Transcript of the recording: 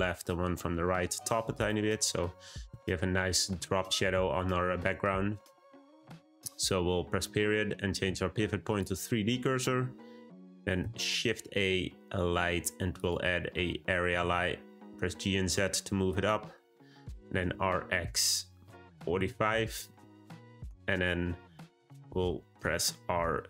left and one from the right top a tiny bit, so we have a nice drop shadow on our background. So we'll press period and change our pivot point to 3D cursor, then shift a light and we'll add a area light. Press G and Z to move it up, then RX 45, and then we'll press R